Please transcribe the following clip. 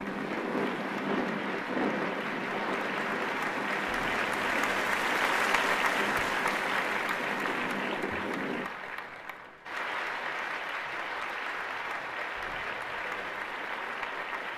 (no speech)